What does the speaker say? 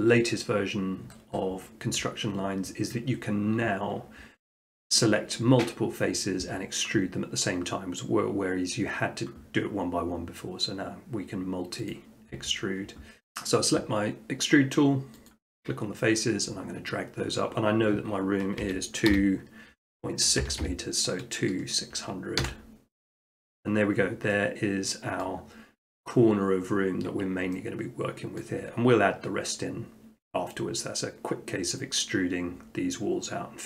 latest version of Construction Lines is that you can now select multiple faces and extrude them at the same time, whereas you had to do it one by one before. So now we can multi-extrude. So I select my extrude tool, click on the faces, and I'm going to drag those up. And I know that my room is 2.6 meters, so 2,600. And there we go. There is our corner of room that we're mainly going to be working with here. And we'll add the rest in afterwards. That's a quick case of extruding these walls out.